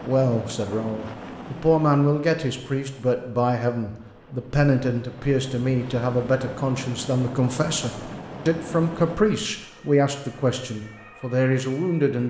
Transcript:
"Well," said Raoul, "the poor man will get his priest, but, by heaven, the penitent appears to me to have a better conscience than the confessor. Is it from caprice we ask the question? For there is a wounded and